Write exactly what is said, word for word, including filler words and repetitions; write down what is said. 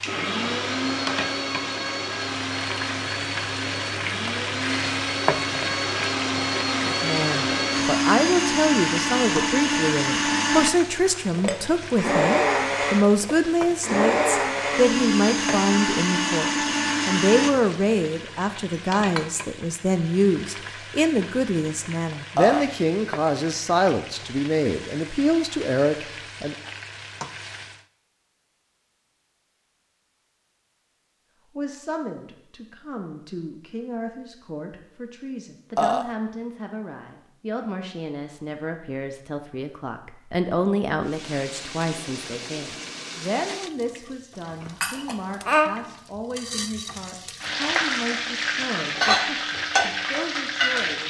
But I will tell you the sum of it briefly in it. For Sir Tristram took with him the most goodliest knights that he might find in the court, and they were arrayed after the guise that was then used, in the goodliest manner. Then the king causes silence to be made, and appeals to Eric and... was summoned to come to King Arthur's court for treason. The Dulhamptons have arrived. The old Marchioness never appears till three o'clock, and only out in the carriage twice since they came. Then when this was done, King Mark asked always in his heart how he might destroy the Tristram, and filled his joy